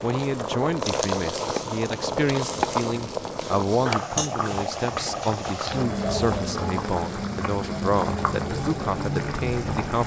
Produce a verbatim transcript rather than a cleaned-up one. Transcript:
When he had joined the Freemasons, he had experienced the feeling of one who confidently steps onto the smooth surface of a pond, and knows abroad that Dólokhov had obtained the confidence